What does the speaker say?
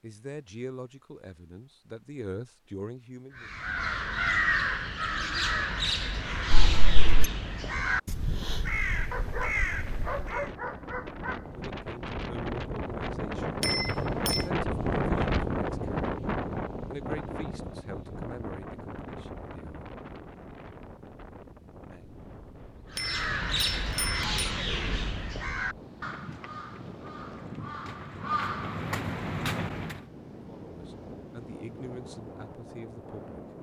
Is there geological evidence that the Earth during human and a great feast was held to commemorate the completion of the Earth. And the ignorance and apathy of the public